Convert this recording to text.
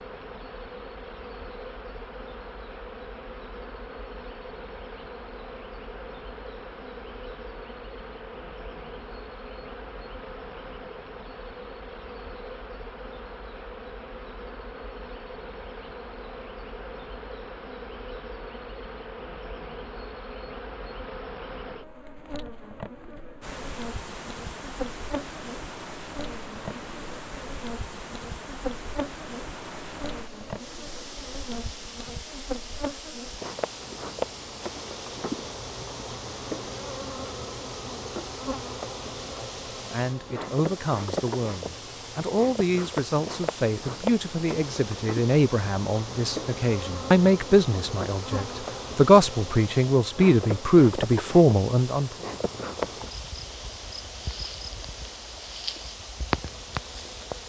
And it overcomes the world. And all these results of faith are beautifully exhibited in Abraham on this occasion. I make business my object. The gospel preaching will speedily prove to be formal and unprofitable.